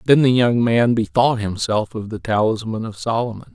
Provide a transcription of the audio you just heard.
Then the young man bethought himself of the talisman of Solomon.